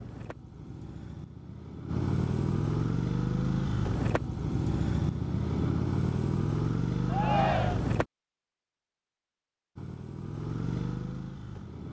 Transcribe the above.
(no speech)